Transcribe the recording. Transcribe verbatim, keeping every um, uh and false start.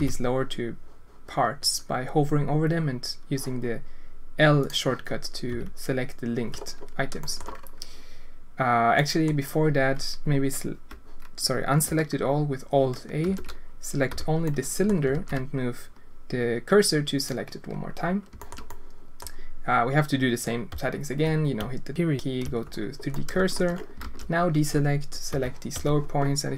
these lower two parts by hovering over them and using the L shortcut to select the linked items. Uh, actually, before that, maybe sorry, unselect it all with Alt A, select only the cylinder and move the cursor to select it one more time. Uh, we have to do the same settings again, you know, hit the key, go to three D cursor, now deselect, select these lower points, and